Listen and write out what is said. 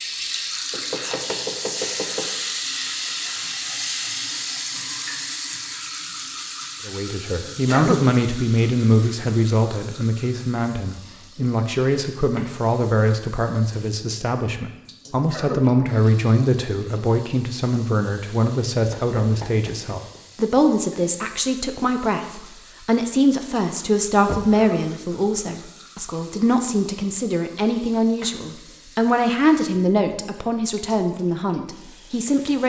The amount of money to be made in the movies had resulted, in the case of Mountain, in luxurious equipment for all the various departments of his establishment. Almost at the moment I rejoined the two, a boy came to summon Werner to one of the sets out on the stage itself. The boldness of this actually took my breath, and it seems at first to have startled Mary a little also. Pascal did not seem to consider it anything unusual, and when I handed him the note upon his return from the hunt, he simply wrote